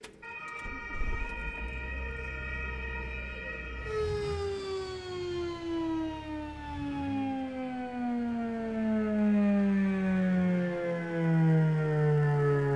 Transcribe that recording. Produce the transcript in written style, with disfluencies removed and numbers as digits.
(no speech)